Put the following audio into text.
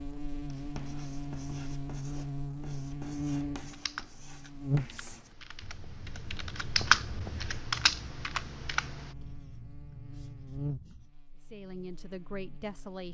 Sailing into the great desolation.